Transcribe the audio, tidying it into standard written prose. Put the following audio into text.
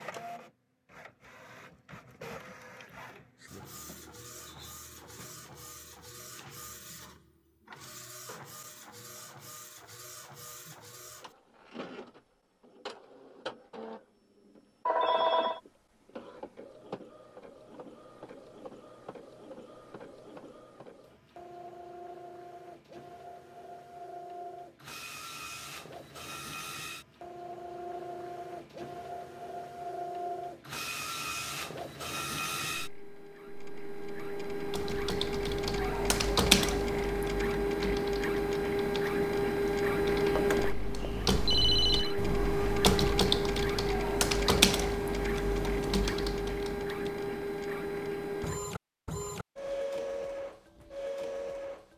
(no speech)